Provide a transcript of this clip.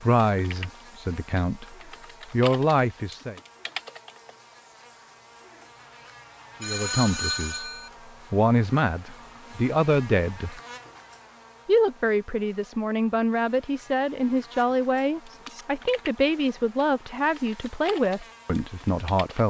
"Rise," said the Count. "Your life is safe. Your accomplices. One is mad, the other dead." "You look very pretty this morning, Bun Rabbit," he said, in his jolly way. "I think the babies would love to have you to play with." "If not heartfelt.